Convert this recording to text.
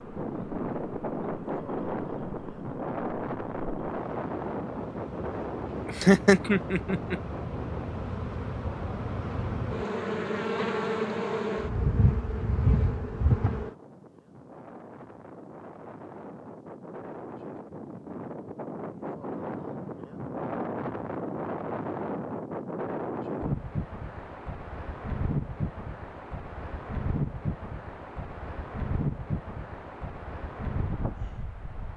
(no speech)